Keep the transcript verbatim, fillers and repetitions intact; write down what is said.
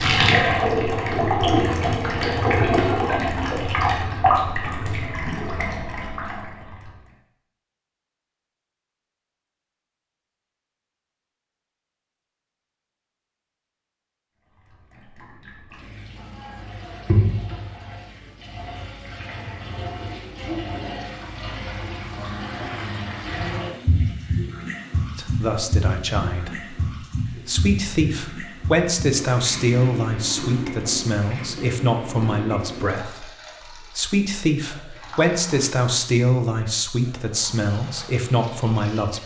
Thus did I chide. Sweet thief, whence didst thou steal thy sweet that smells, if not from my love's breath? Sweet thief, whence didst thou steal thy sweet that smells, if not from my love's